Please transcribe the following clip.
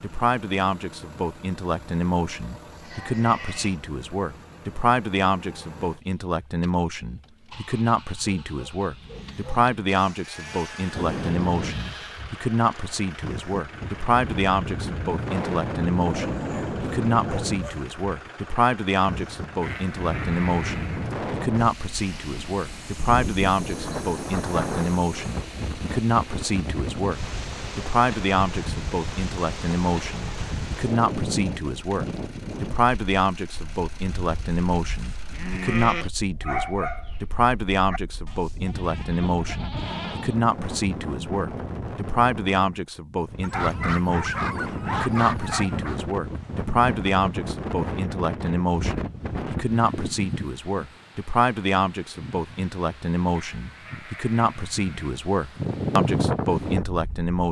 Deprived of the objects of both intellect and emotion, he could not proceed to his work. Deprived of the objects of both intellect and emotion, he could not proceed to his work. Deprived of the objects of both intellect and emotion, he could not proceed to his work. Deprived of the objects of both intellect and emotion, he could not proceed to his work. Deprived of the objects of both intellect and emotion, he could not proceed to his work. Deprived of the objects of both intellect and emotion, he could not proceed to his work. Deprived of the objects of both intellect and emotion, he could not proceed to his work. Deprived of the objects of both intellect and emotion, he could not proceed to his work. Deprived of the objects of both intellect and emotion, he could not proceed to his work. Deprived of the objects of both intellect and emotion, he could not proceed to his work. Deprived of the objects of both intellect and emotion, he could not proceed to his work. Deprived of the objects of both intellect and emotion, he could not proceed to his work. Objects of both intellect and emotion.